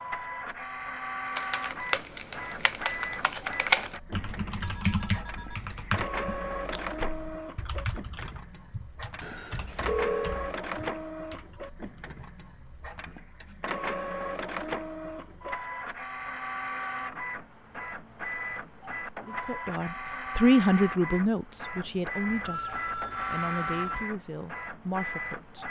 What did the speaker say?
The courtyard 300 ruble notes, which he had only just, and on the days he was ill, marfa coats,